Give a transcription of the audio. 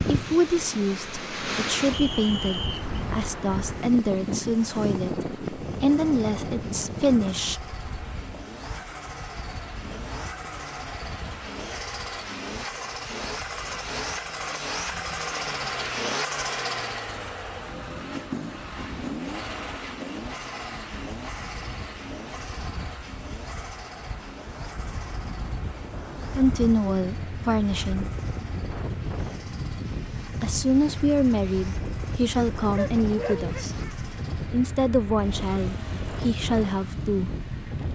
If wood is used, it should be painted, as dust and dirt soon soil it, and unless it's finished, continual varnishing. As soon as we are married, he shall come and live with us. Instead of one child, he shall have two.